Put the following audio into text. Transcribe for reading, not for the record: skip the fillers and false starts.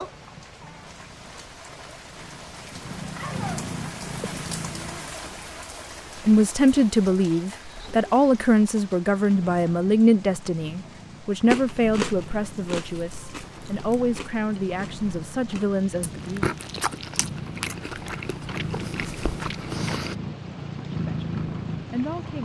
And was tempted to believe that all occurrences were governed by a malignant destiny, which never failed to oppress the virtuous, and always crowned the actions of such villains as the Greek. And all came